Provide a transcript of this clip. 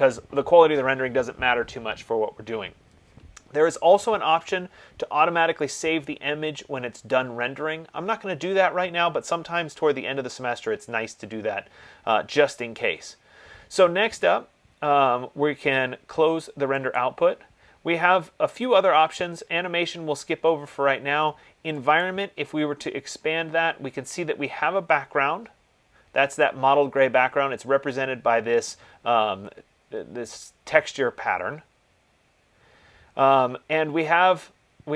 because the quality of the rendering doesn't matter too much for what we're doing. There is also an option to automatically save the image when it's done rendering. I'm not going to do that right now, but sometimes toward the end of the semester it's nice to do that just in case. So next up, we can close the render output. We have a few other options. Animation we'll skip over for right now. Environment, if we were to expand that, we can see that we have a background. That's that mottled gray background. It's represented by this, this texture pattern. And we have